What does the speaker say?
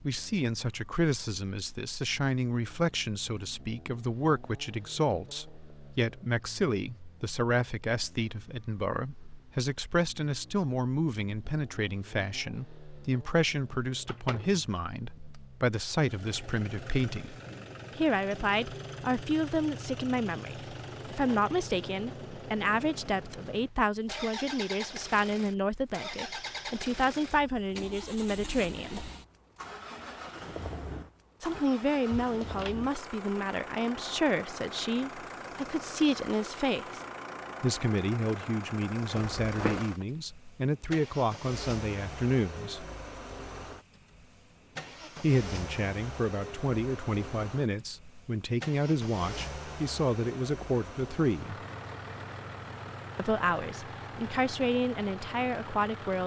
We see in such a criticism as this a shining reflection, so to speak, of the work which it exalts. Yet Maxilli, the seraphic aesthete of Edinburgh, has expressed in a still more moving and penetrating fashion the impression produced upon his mind by the sight of this primitive painting. Here, I replied, are a few of them that stick in my memory. If I'm not mistaken, an average depth of 8,200 meters was found in the North Atlantic and 2,500 meters in the Mediterranean. Something very melancholy must be the matter, I am sure, said she. I could see it in his face. His committee held huge meetings on Saturday evenings and at 3 o'clock on Sunday afternoons. He had been chatting for about 20 or 25 minutes when, taking out his watch, he saw that it was 2:45. Several hours, incarcerating an entire aquatic world